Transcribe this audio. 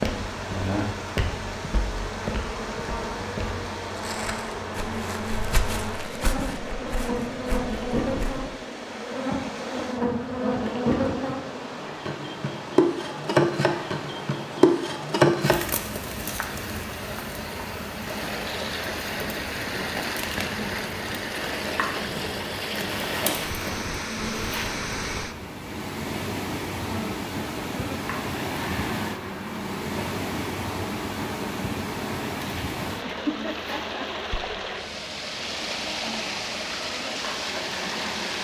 (no speech)